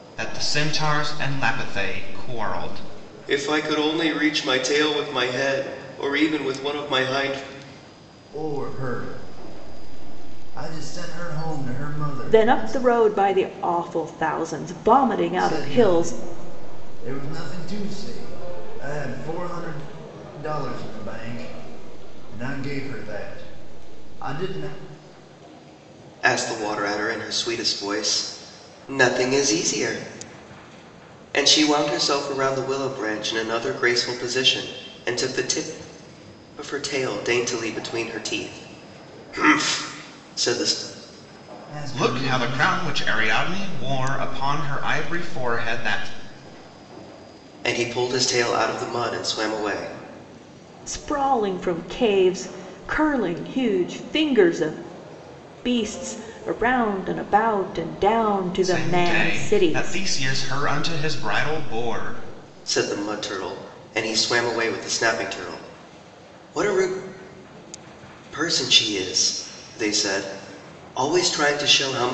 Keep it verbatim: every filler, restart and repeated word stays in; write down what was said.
that the centaurs and Lapithae quarreled. If I could only reach my tail with my head, or even with one of my hind... Or her. I just sent her home to her mother. Then up the road by the awful thousands, vomiting out of hills. There was nothing to say. I had four hundred dollars in the bank, and I gave her that. I didn't... asked the Water Adder in her sweetest voice. Nothing is easier. And she wound herself around the willow branch in another graceful position, and took the tip of her tail daintily between her teeth. Humph, said the... Look how the crown which Ariadne wore upon her ivory forehead that... And he pulled his tail out of the mud and swam away. Sprawling from caves, curling huge fingers of beasts around and about and down to the mad cities. That Theseus her unto his bridal bore, said the mud turtle, and he swam away with the snapping turtle. What a rude person she is, they said, always trying to show how